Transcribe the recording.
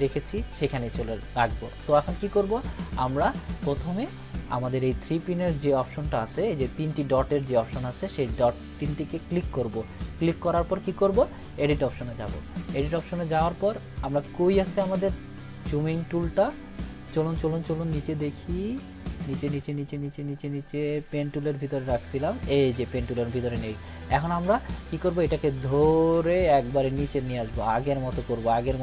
রেখেছি সেখানে চলে রাখবো। তো এখন কি করব, আমরা প্রথমে আমাদের এই 3 পিনের যে অপশনটা আছে, এই যে 3টি ডটের যে অপশন আছে সেই ডট 3টিকে ক্লিক করব। ক্লিক করার পর কি করব, এডিট অপশনে যাব। এডিট অপশনে যাওয়ার পর আমরা কই আছে আমাদের জুমিং টুলটা, চলুন নিচে দেখি, নিচে পেন টুলের ভিতরে রাখছিলাম, এই যে পেন টুলের ভিতরে নেই। এখন আমরা কি করব, এটাকে ধরে একবারে নিচে নিয়ে আসবো, আগের মতো করব।